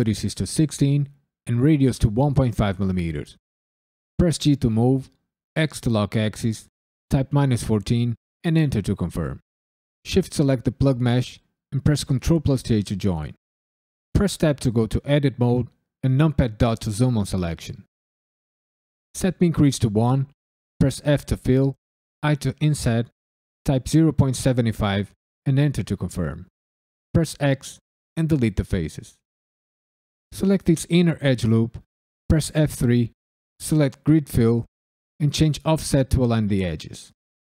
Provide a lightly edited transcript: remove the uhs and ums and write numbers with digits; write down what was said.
36:16 and radius to 1.5 mm. Press G to move, X to lock axis, type -14 and enter to confirm. Shift select the plug mesh and press Ctrl+J to join. Press Tab to go to edit mode and numpad dot to zoom on selection. Set increase to 1, press F to fill, I to inset, type 0.75 and enter to confirm. Press X and delete the faces. Select its inner edge loop, press F3, select grid fill and change offset to align the edges.